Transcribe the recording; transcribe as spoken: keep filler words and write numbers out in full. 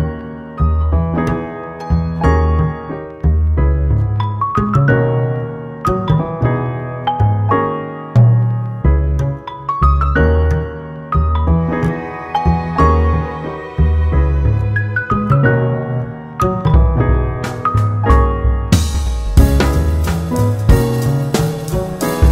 (no speech)